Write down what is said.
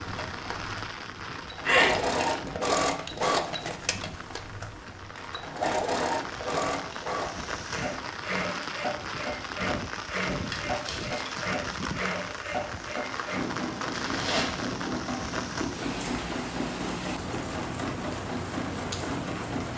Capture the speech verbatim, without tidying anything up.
(no speech)